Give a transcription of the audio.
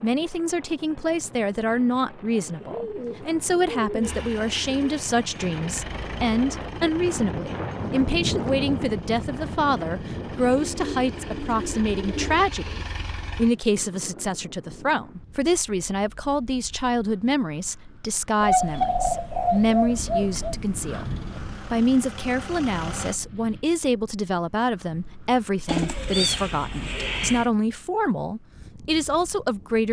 Many things are taking place there that are not reasonable, and so it happens that we are ashamed of such dreams, and, unreasonably, impatient waiting for the death of the father grows to heights approximating tragedy in the case of a successor to the throne. For this reason, I have called these childhood memories disguise memories, memories used to conceal. By means of careful analysis, one is able to develop out of them everything that is forgotten. It's not only formal, it is also of greater